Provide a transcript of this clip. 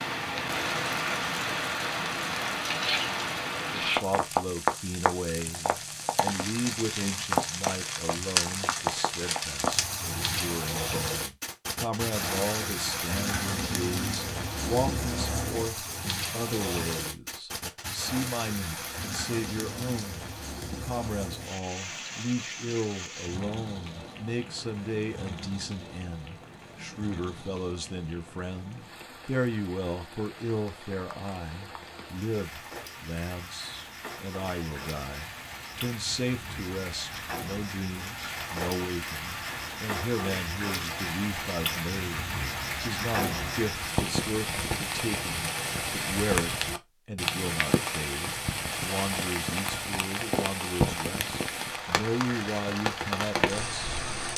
The soft flow keen away, and leave with ancient night alone the steadfast and enduring bone. Comrades all that stand and gaze, walk henceforth in other ways. See my nymph and save your own. Comrades all, leash ill alone. Make someday a decent end. Shrewder fellows than your friend. Fare you well, for ill fare I. Live, lads, and I will die. Then safe to rest, no dreams, no waking. And here man hears the wreath I've made. 'Tis not a gift that's worth the taking, but wear it, and it will not fade. Wanderers eastward, wanderers west, know you why you cannot rest?